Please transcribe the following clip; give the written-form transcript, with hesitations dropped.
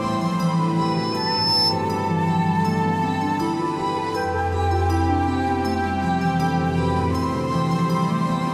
(no speech)